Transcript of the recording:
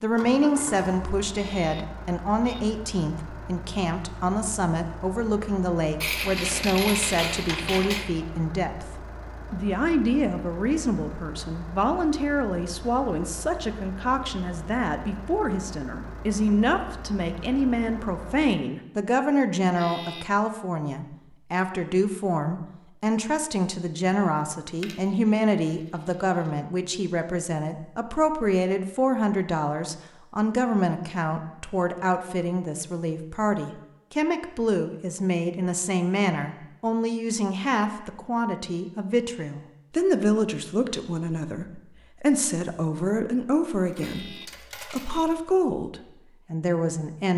The remaining 7 pushed ahead and on the 18th encamped on the summit overlooking the lake where the snow was said to be 40 feet in depth. The idea of a reasonable person voluntarily swallowing such a concoction as that before his dinner is enough to make any man profane. The Governor General of California, after due form, and trusting to the generosity and humanity of the government which he represented, appropriated $400 on government account toward outfitting this relief party. Chemic blue is made in the same manner, only using half the quantity of vitriol. Then the villagers looked at one another and said over and over again, "A pot of gold." And there was an end